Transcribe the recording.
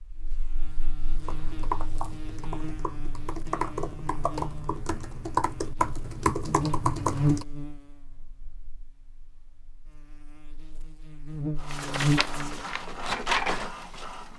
(no speech)